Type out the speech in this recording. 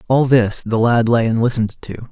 All this the lad lay and listened to.